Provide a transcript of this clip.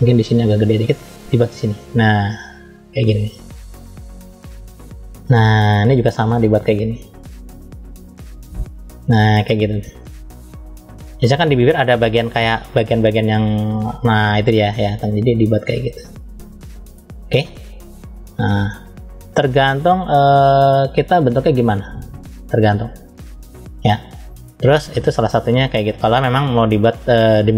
Mungkin di sini agak gede dikit, dibuat di sini. Nah, kayak gini. Nah, ini juga sama, dibuat kayak gini. Nah, kayak gitu. Biasanya kan di bibir ada bagian kayak bagian-bagian yang, nah itu dia ya, jadi dibuat kayak gitu. Oke. Nah, tergantung kita bentuknya gimana, tergantung. Ya. Terus itu salah satunya kayak gitu. Kalau memang mau dibuat